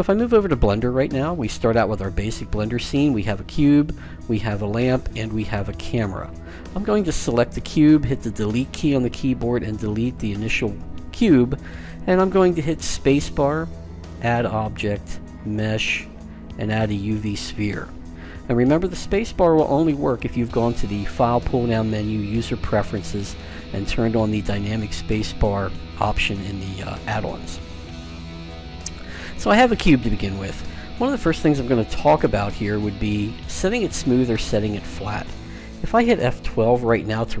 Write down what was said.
If I move over to Blender right now, we start out with our basic Blender scene. We have a cube, we have a lamp, and we have a camera. I'm going to select the cube, hit the delete key on the keyboard and delete the initial cube, and I'm going to hit spacebar, add object, mesh, and add a UV sphere. And remember, the spacebar will only work if you've gone to the File pull-down menu, User Preferences, and turned on the Dynamic Spacebar option in the add-ons. So I have a cube to begin with. One of the first things I'm going to talk about here would be setting it smooth or setting it flat. If I hit F12 right now to